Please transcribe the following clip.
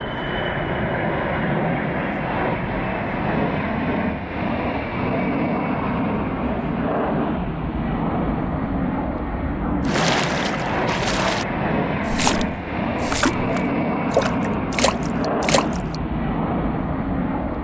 (no speech)